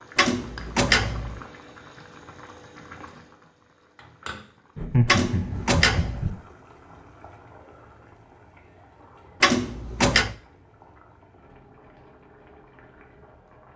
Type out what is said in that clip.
(no speech)